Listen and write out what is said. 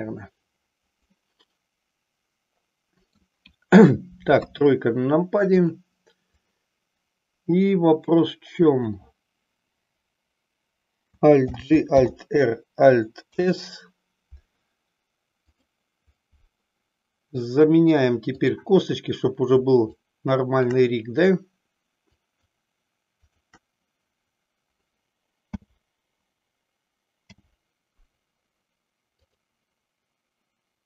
Так, тройка на нампаде. И вопрос в чем? Alt-G, Alt-R, Alt-S. Заменяем теперь косточки, чтобы уже был нормальный риг, да?